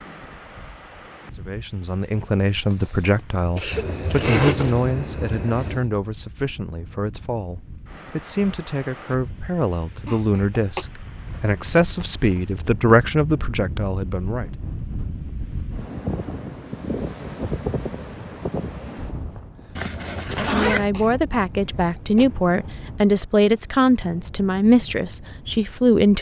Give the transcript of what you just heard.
Observations on the inclination of the projectile, but to his annoyance it had not turned over sufficiently for its fall. It seemed to take a curve parallel to the lunar disc, an excess of speed if the direction of the projectile had been right. When I bore the package back to Newport and displayed its contents to my mistress, she flew into